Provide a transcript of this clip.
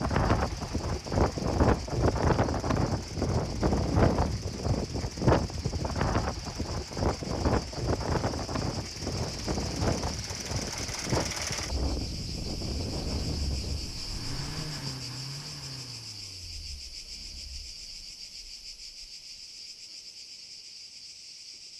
(no speech)